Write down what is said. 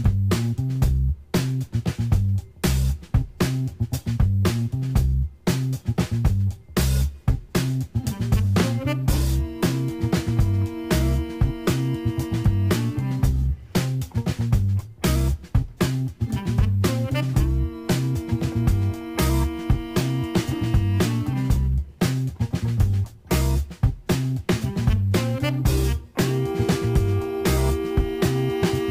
(no speech)